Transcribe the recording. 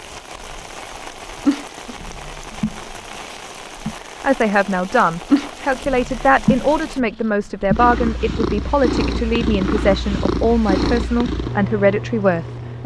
As they have now done, calculated that in order to make the most of their bargain, it would be politic to leave me in possession of all my personal and hereditary worth.